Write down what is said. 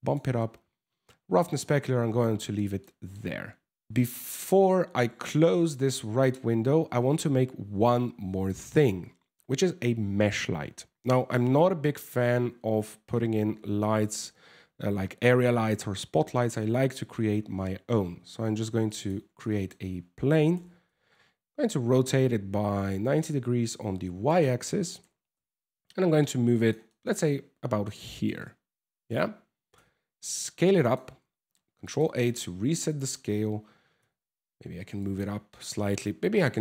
bump it up. Roughness specular, I'm going to leave it there. Before I close this right window, I want to make one more thing, which is a mesh light. Now, I'm not a big fan of putting in lights like area lights or spotlights. I like to create my own. So I'm just going to create a plane. I'm going to rotate it by 90 degrees on the y-axis. And I'm going to move it, let's say, about here. Yeah. Scale it up. Control A to reset the scale. Maybe I can move it up slightly. Maybe I can